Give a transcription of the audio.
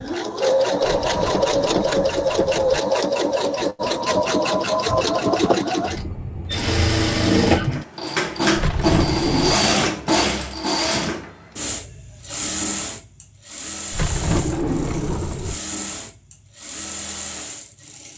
(no speech)